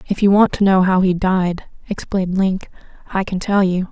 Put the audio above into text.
"If you want to know how he died," explained Link, "I can tell you.